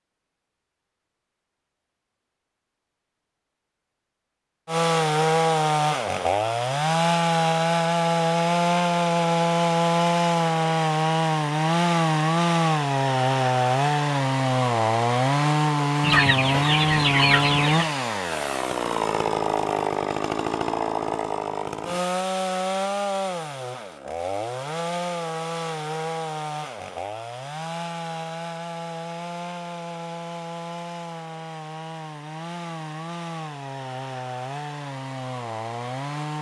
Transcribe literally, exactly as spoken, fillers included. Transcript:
(no speech)